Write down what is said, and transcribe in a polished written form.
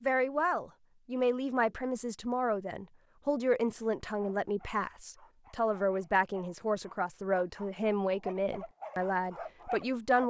Very well. You may leave my premises tomorrow, then. Hold your insolent tongue and let me pass. Tulliver was backing his horse across the road to him wake him in. My lad, but you've done